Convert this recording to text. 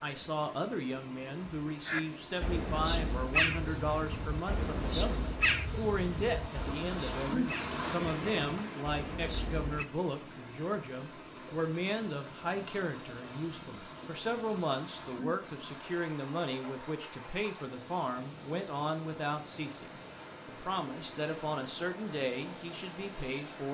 I saw other young men who received $75 or $100 per month from the government who were in debt at the end of every month. Some of them, like ex-Governor Bullock of Georgia, were men of high character and usefulness. For several months, the work of securing the money with which to pay for the farm went on without ceasing. The promise that upon a certain day he should be paid for